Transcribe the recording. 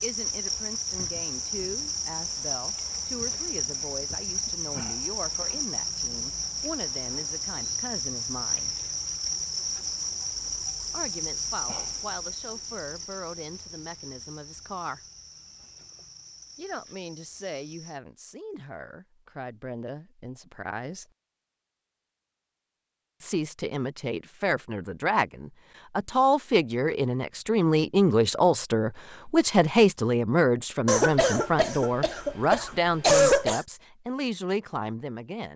Isn't it a Princeton game, too? Asked Belle. 2 or 3 of the boys I used to know in New York are in that team. One of them is a kind of cousin of mine. Arguments followed while the chauffeur burrowed into the mechanism of his car. "You don't mean to say you haven't seen her?" cried Brenda in surprise. Ceased to imitate Fafnir the dragon, a tall figure in an extremely English ulster, which had hastily emerged from the Remsen front door, rushed down 10 steps, and leisurely climbed them again.